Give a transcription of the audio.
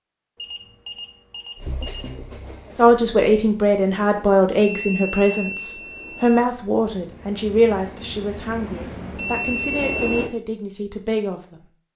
Soldiers were eating bread and hard-boiled eggs in her presence. Her mouth watered, and she realized she was hungry, but considered it beneath her dignity to beg of them.